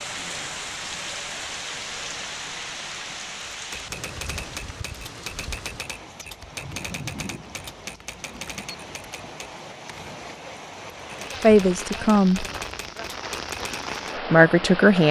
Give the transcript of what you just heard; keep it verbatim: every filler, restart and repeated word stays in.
Favors to come. Margaret took her hand